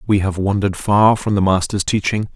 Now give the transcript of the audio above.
We have wandered far from the Master's teaching,